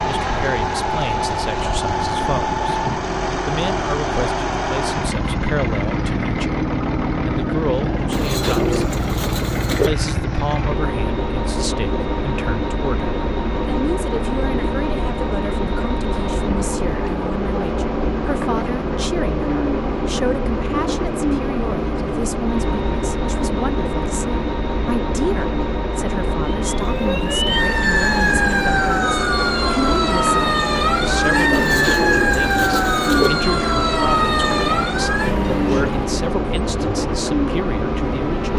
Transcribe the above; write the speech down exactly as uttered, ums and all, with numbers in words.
Mister Perry explains this exercise as follows. The men are requested to place themselves parallel to each other, and the girl, usually a goddess, places the palm of her hand against the stick and turned toward her. That means that if you are in a hurry to have the letter from the Comte de Guiche from Monsieur, I will win my wager. Her father, cheering her, showed a compassionate superiority to this woman's weakness, which was wonderful to see. My dear, said her father, stopping with his story and laying his hand on hers, command yourself. Several others entered her province with acts that were in several instances superior to the original.